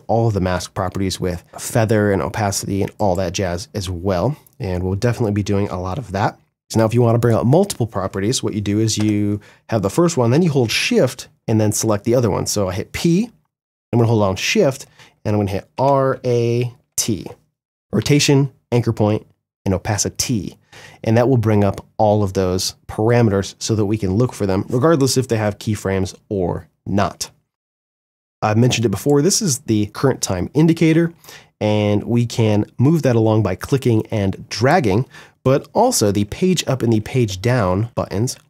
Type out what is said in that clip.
all of the mask properties with feather and opacity and all that jazz as well. And we'll definitely be doing a lot of that. So now if you want to bring up multiple properties, what you do is you have the first one, then you hold Shift and then select the other one. So I hit P, I'm going to hold down Shift, and I'm going to hit R-A-T, rotation, anchor point, and opacity. And that will bring up all of those parameters so that we can look for them, regardless if they have keyframes or not. I've mentioned it before, this is the current time indicator, and we can move that along by clicking and dragging, but also the page up and the page down buttons